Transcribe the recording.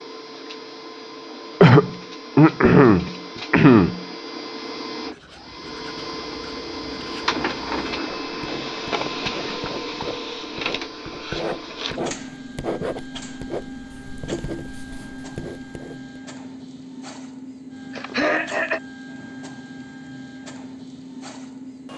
(no speech)